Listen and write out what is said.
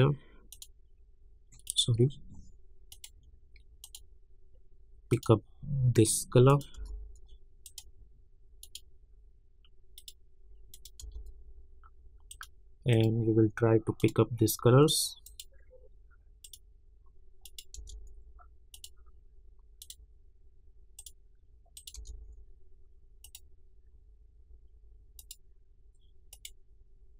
pick up this color, and we will try to pick up these colors.